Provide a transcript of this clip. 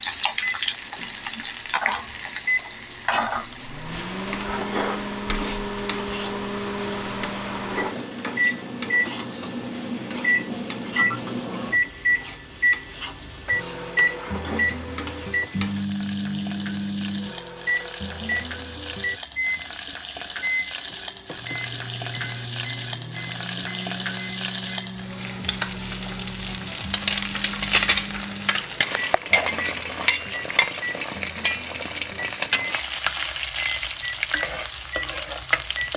(no speech)